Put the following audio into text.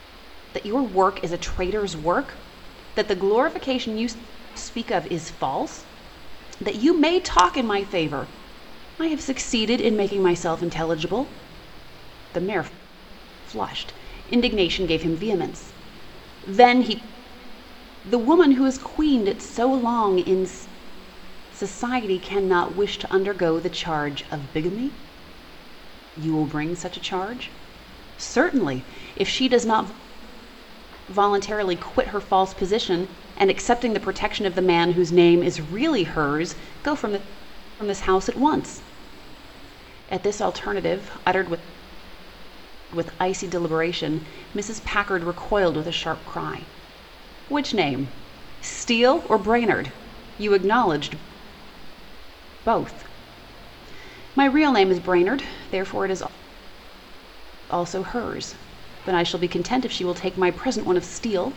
that your work is a traitor's work, that the glorification you speak of is false, that you may talk in my favor. I have succeeded in making myself intelligible. The mayor flushed. Indignation gave him vehemence. Then the woman who has queened so long in society cannot wish to undergo the charge of bigamy? You will bring such a charge? Certainly, if she does not voluntarily quit her false position and, accepting the protection of the man whose name is really hers, go from this house at once. At this alternative, uttered with icy deliberation, Mrs. Packard recoiled with a sharp cry. Which name? Steele or Brainerd? You acknowledged both. My real name is Brainerd, therefore it is also hers. But I shall be content if she will take my present one of Steele.